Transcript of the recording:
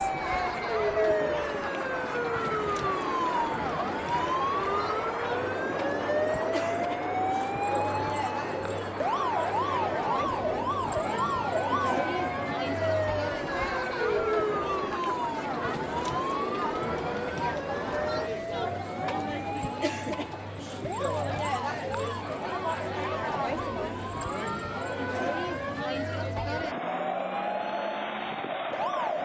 (no speech)